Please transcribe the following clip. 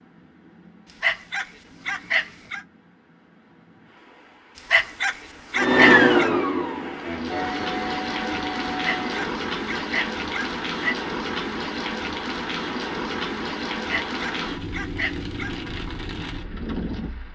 (no speech)